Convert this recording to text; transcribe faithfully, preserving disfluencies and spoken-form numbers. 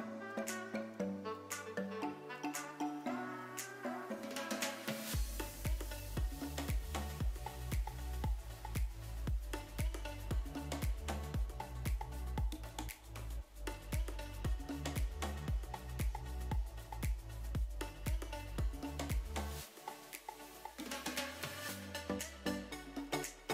(no speech)